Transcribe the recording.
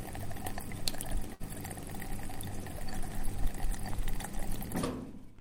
(no speech)